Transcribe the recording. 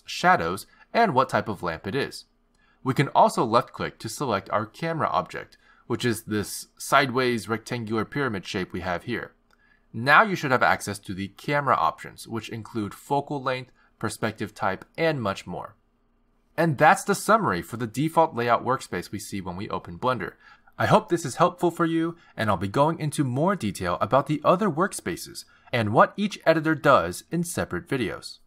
shadows, and what type of lamp it is. We can also left-click to select our camera object, which is this sideways rectangular pyramid shape we have here. Now you should have access to the camera options, which include focal length, perspective type, and much more. And that's the summary for the default layout workspace we see when we open Blender. I hope this is helpful for you, and I'll be going into more detail about the other workspaces and what each editor does in separate videos.